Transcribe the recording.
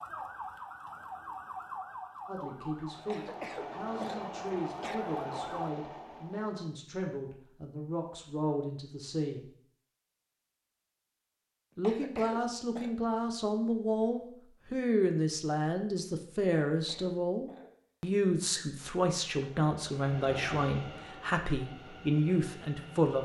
Hardly keep his feet. Houses and trees quivered and swayed, mountains trembled, and the rocks rolled into the sea. Looking glass on the wall, who in this land is the fairest of all? Youths who thrice shall dance around thy shrine, happy in youth and full of